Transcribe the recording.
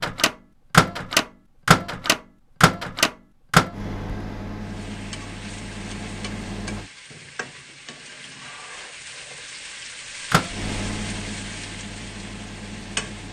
(no speech)